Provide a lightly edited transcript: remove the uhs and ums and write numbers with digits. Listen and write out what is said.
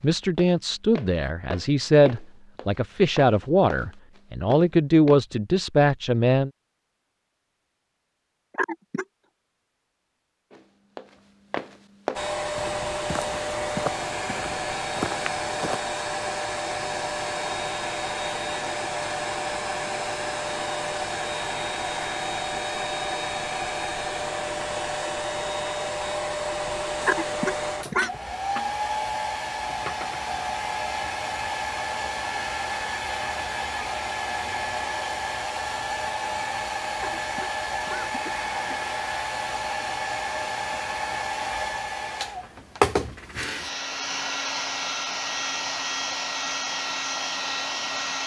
Mr. Dance stood there, as he said, like a fish out of water, and all he could do was to dispatch a man.